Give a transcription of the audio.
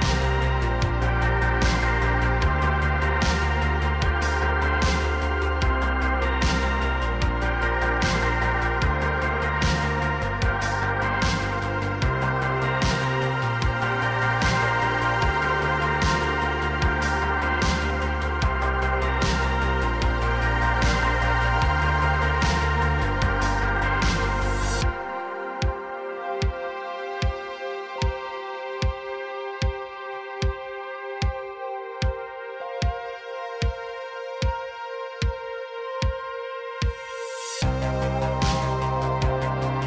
(no speech)